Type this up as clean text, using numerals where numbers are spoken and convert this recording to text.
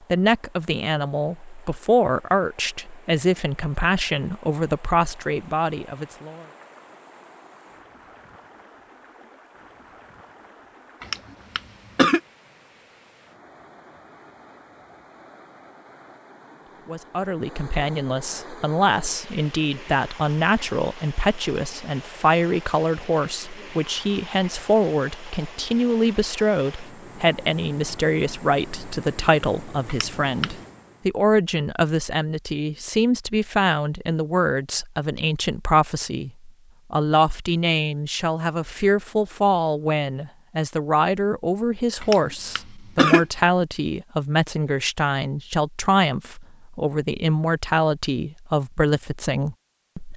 The neck of the animal before arched, as if in compassion over the prostrate body of its lord. Was utterly companionless, unless, indeed, that unnatural, impetuous, and fiery-colored horse, which he henceforward continually bestrode, had any mysterious right to the title of his friend. The origin of this enmity seems to be found in the words of an ancient prophecy: "A lofty name shall have a fearful fall when, as the rider over his horse, the mortality of Metzengerstein shall triumph over the immortality of Berlifitzing."